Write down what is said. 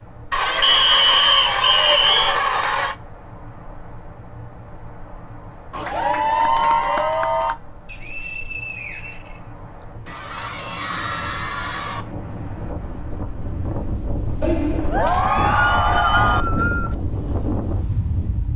(no speech)